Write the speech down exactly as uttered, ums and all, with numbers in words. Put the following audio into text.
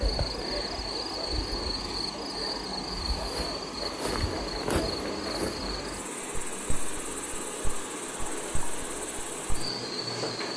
(no speech)